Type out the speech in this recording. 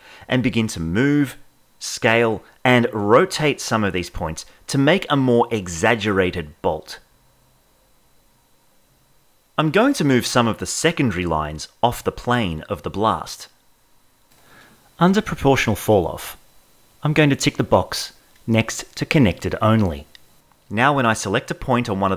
and begin to move, scale, and rotate some of these points to make a more exaggerated bolt. I'm going to move some of the secondary lines off the plane of the blast. Under proportional falloff, I'm going to tick the box next to connected only. Now when I select a point on one